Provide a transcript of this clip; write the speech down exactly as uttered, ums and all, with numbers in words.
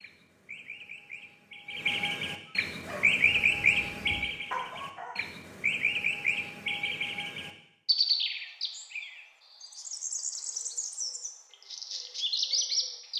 (no speech)